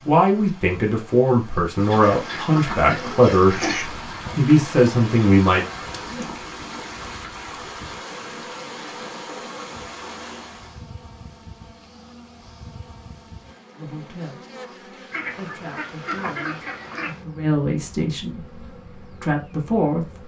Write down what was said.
why we think a deformed person or a hunchback clever. If he says something we might... The hotel, a trap the third, the railway station, trap the fourth,